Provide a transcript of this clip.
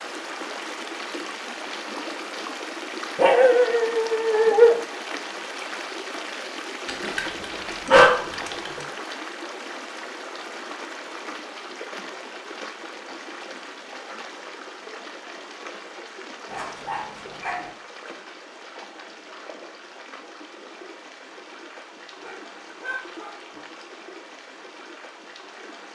(no speech)